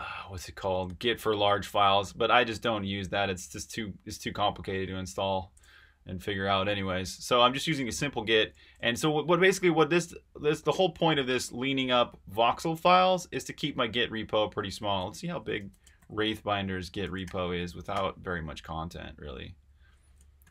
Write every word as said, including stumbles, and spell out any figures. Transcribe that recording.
what's it called, Git for large files, but I just don't use that. It's just too it's too complicated to install and figure out anyways. So I'm just using a simple Git. And so what, what basically what this this the whole point of this leaning up voxel files is to keep my Git repo pretty small. Let's see how big Wraithbinder's Git repo is without very much content, really.